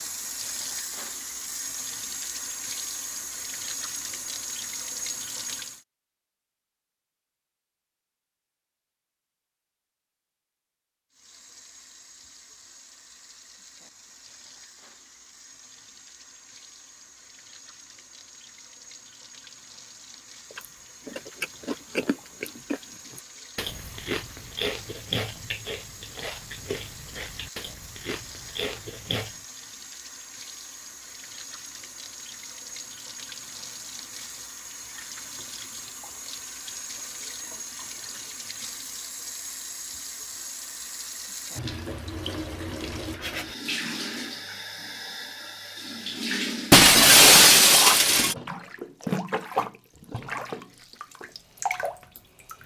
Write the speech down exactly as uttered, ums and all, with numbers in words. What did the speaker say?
(no speech)